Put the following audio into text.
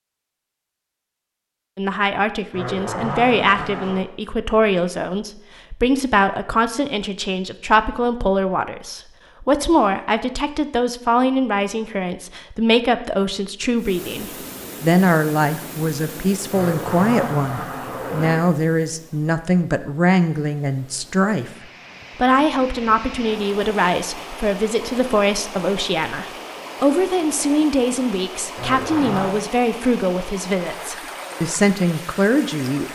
in the high Arctic regions and very active in the equatorial zones, brings about a constant interchange of tropical and polar waters. What's more, I've detected those falling and rising currents that make up the ocean's true breathing. Then our life was a peaceful and quiet one. Now there is nothing but wrangling and strife. But I hoped an opportunity would arise for a visit to the forests of Oceania. Over the ensuing days and weeks, Captain Nemo was very frugal with his visits. Dissenting clergy